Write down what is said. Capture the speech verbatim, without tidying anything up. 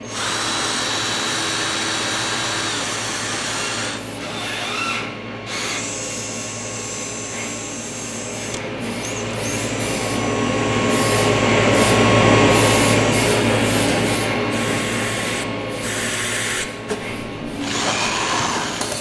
(no speech)